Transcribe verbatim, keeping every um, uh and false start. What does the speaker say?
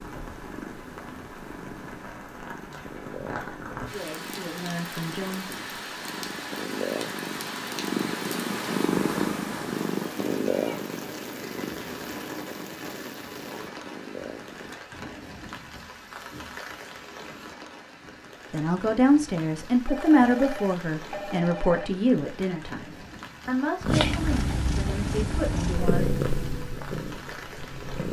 phần trong. Then I'll go downstairs and put the matter before her and report to you at dinner time. I must get some answers for them to be put into one.